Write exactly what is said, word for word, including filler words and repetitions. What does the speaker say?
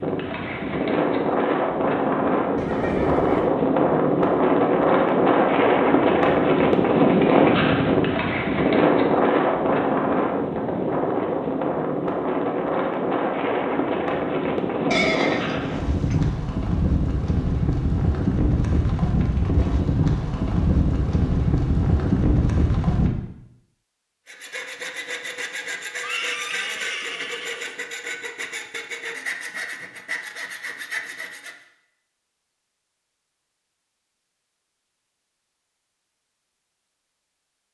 (no speech)